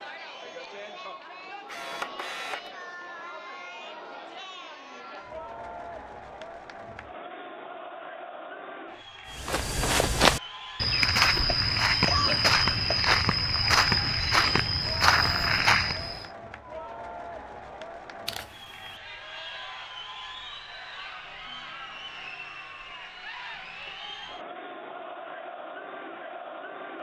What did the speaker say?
(no speech)